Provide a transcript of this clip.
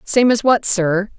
Same as what, sir?